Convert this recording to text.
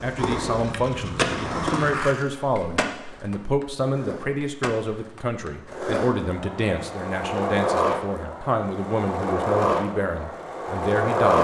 After these solemn functions, the customary pleasures followed, and the Pope summoned the prettiest girls of the country and ordered them to dance their national dances before him, time with a woman who was known to be barren, and there he died.